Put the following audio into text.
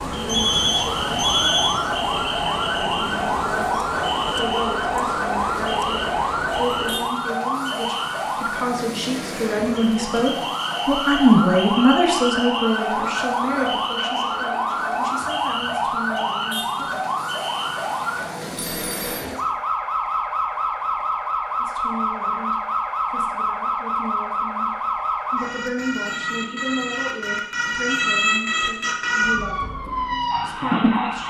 Sheets to Rennie when he spoke. Well, anyway, Mother says no girl like her she'll marry before she's a girl, and she said that means to marry It's 20 years old, kissed the back, looking away from him. But the burning blush made even the little ear turn toward him, and he loved it.